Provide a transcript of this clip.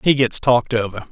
he gets talked over.